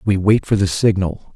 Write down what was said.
We wait for the signal.